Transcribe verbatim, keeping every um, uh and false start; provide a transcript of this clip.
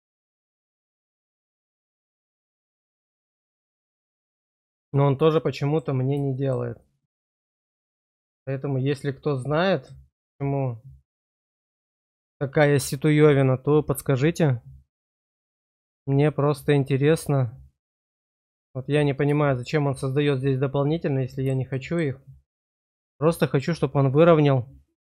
Но он тоже почему-то мне не делает. Поэтому, если кто знает, почему такая ситуевина, то подскажите. Мне просто интересно. Вот я не понимаю, зачем он создает здесь дополнительно, если я не хочу их. Просто хочу, чтобы он выровнял